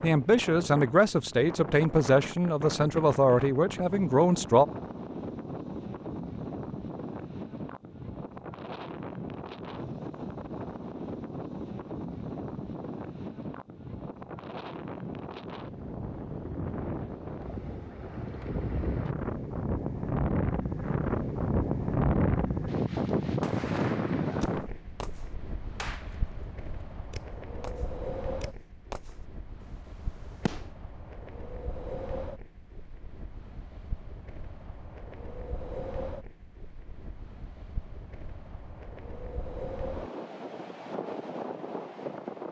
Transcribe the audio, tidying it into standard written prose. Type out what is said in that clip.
The ambitious and aggressive states obtained possession of the central authority which, having grown strong,